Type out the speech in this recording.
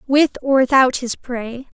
with or without his prey.